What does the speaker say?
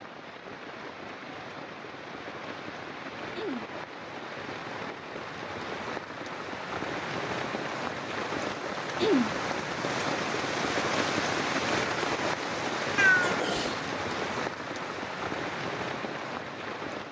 (no speech)